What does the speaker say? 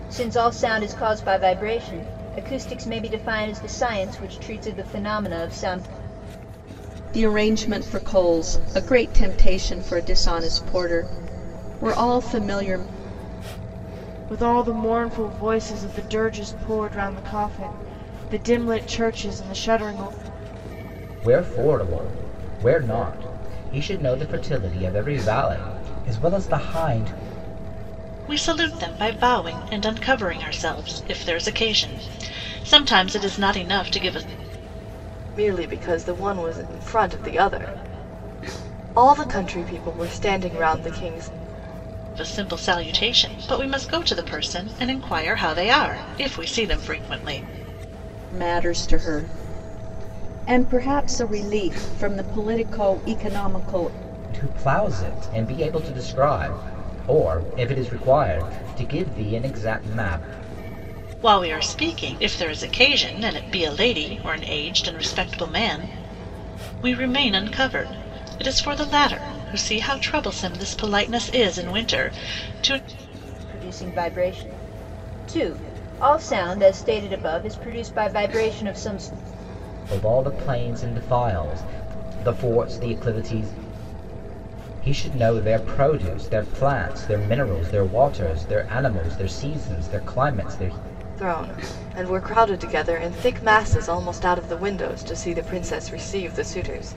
Since all sound is caused by vibration, acoustics may be defined as the science which treats of the phenomena of sound. The arrangement for coals, a great temptation for a dishonest porter. We're all familiar with all the mournful voices of the dirges poured round the coffin, the dim-lit churches and the shuddering. Wherefore, Lord, where not? He should know the fertility of every valley, as well as the hind. We salute them by bowing and uncovering ourselves, if there is occasion. Sometimes it is not enough to give a merely because the one was in front of the other. All the country people were standing round the king's a simple salutation, but we must go to the person and inquire how they are, if we see them frequently. Matters to her, and perhaps a relief from the politico-economical who plows it and be able to describe, or, if it is required, to give thee an exact map. While we are speaking, if there is occasion, and it be a lady or an aged and respectable man, we remain uncovered. It is for the latter, who see how troublesome this politeness is in winter, to producing vibration. 2. All sound, as stated above, is produced by vibration of some sort. Of all the plains and defiles, the forts, the acclivities, he should know their produce, their plants, their minerals, their waters, their animals, their seasons, their climates, their throne, and were crowded together in thick masses almost out of the windows to see the princess receive the suitors.